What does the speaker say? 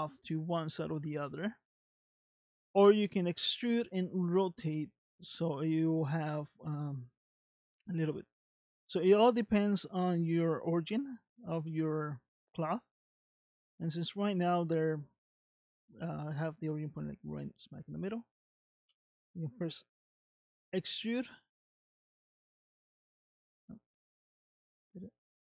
off to one side or the other, or you can extrude and rotate, so you have a little bit. So it all depends on your origin of your cloth, and since right now they're have the origin point like right smack in the middle, you can first extrude.